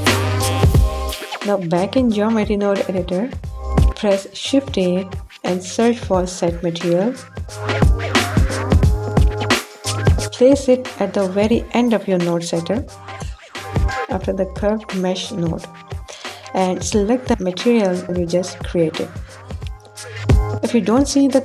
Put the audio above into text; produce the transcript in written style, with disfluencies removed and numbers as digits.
Now back in Geometry Node Editor, press Shift-A and search for Set Material. Place it at the very end of your node setter after the curved mesh node and select the material you just created. If you don't see the